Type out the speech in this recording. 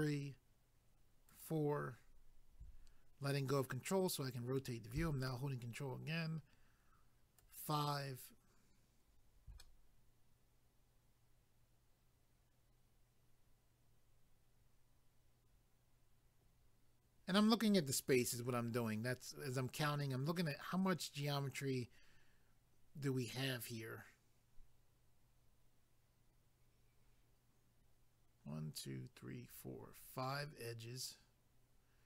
3, 4, letting go of control so I can rotate the view. I'm now holding control again. 5, 6. And I'm looking at the space is what I'm doing. That's as I'm counting. I'm looking at how much geometry do we have here. 1, 2, 3, 4, 5 edges.